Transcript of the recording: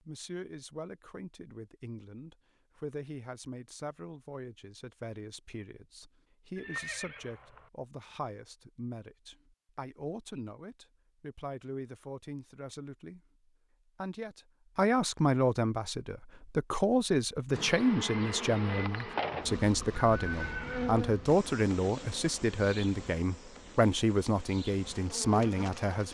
Monsieur is well acquainted with England, whither he has made several voyages at various periods. He is a subject of the highest merit." "I ought to know it," replied Louis XIV resolutely. "And yet, I ask, my Lord Ambassador, the causes of the change in this general march against the Cardinal." And her daughter-in-law assisted her in the game, when she was not engaged in smiling at her husband.